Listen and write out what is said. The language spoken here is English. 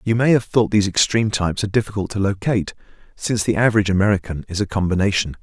You may have thought these extreme types are difficult to locate, since the average American is a combination